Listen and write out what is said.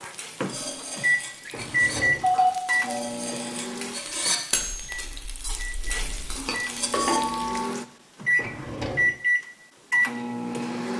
(no speech)